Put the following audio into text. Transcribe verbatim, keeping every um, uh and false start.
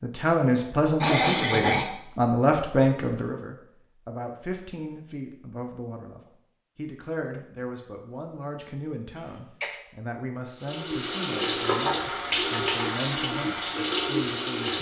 The town is pleasantly situated on the left bank of the river, about fifteen feet above the water level. He declared there was but one large canoe in town, and that we must send Kusumo with our mother and some men to run it, soon before we